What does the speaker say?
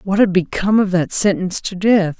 What had become of that sentenced to death?